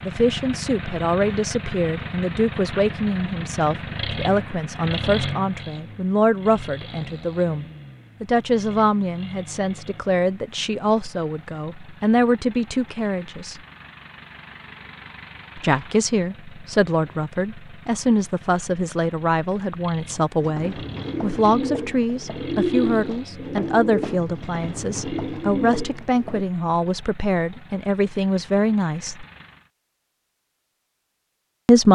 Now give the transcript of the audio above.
The fish and soup had already disappeared, and the Duke was wakening himself to eloquence on the first entree when Lord Rufford entered the room. The Duchess of Omnium had since declared that she also would go, and there were to be 2 carriages. "Jack is here," said Lord Rufford, as soon as the fuss of his late arrival had worn itself away. With logs of trees, a few hurdles, and other field appliances, a rustic banqueting hall was prepared, and everything was very nice. His